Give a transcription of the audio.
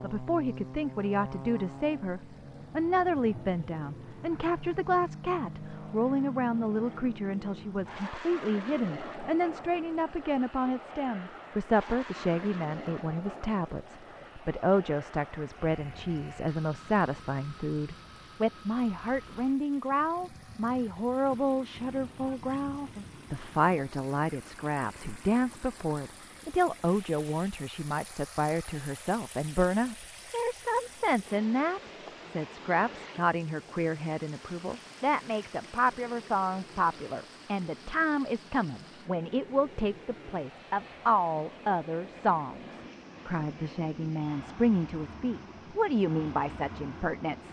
But before he could think what he ought to do to save her, another leaf bent down and captured the glass cat, rolling around the little creature until she was completely hidden, and then straightening up again upon its stem. For supper, the Shaggy Man ate one of his tablets, but Ojo stuck to his bread and cheese as the most satisfying food. With my heart-rending growl, my horrible shudderful growl. The fire delighted Scraps, who danced before it, until Ojo warned her she might set fire to herself and burn up. There's some sense in that, said Scraps, nodding her queer head in approval. That makes a popular song popular, and the time is coming when it will take the place of all other songs, cried the Shaggy Man, springing to his feet. What do you mean by such impertinence?